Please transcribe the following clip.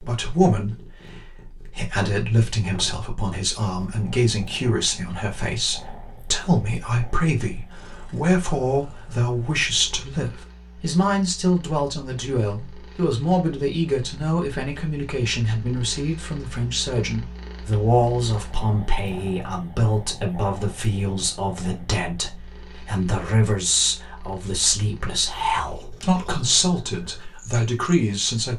But a woman, he added, lifting himself upon his arm and gazing curiously on her face, tell me, I pray thee, wherefore thou wishest to live? His mind still dwelt on the duel. He was morbidly eager to know if any communication had been received from the French surgeon. The walls of Pompeii are built above the fields of the dead and the rivers of the sleepless hell. Not consulted thy decrees since I